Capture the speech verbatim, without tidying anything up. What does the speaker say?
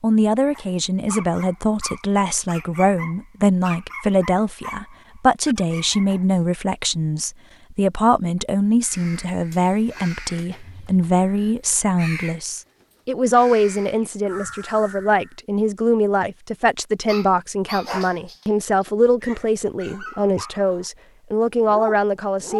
On the other occasion, Isabel had thought it less like Rome than like Philadelphia, but today she made no reflections. The apartment only seemed to her very empty and very soundless. It was always an incident Mister Tulliver liked, in his gloomy life, to fetch the tin box and count the money, himself a little complacently, on his toes, and looking all around the Colosseum